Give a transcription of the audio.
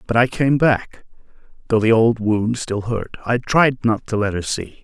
But I came back, though the old wound still hurt. I tried not to let her see.